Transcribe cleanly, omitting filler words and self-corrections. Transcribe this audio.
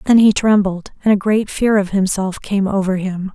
Then he trembled, and a great fear of himself came over him.